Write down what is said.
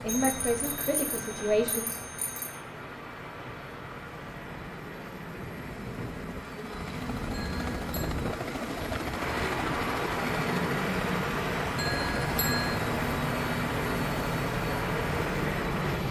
in my present critical situations.